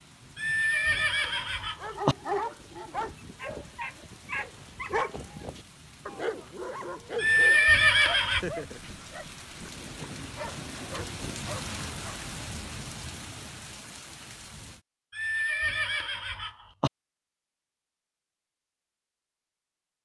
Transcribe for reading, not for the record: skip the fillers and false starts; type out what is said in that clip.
(no speech)